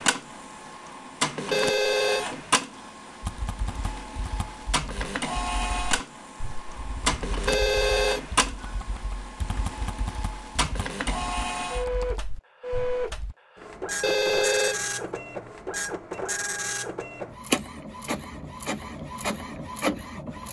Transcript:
(no speech)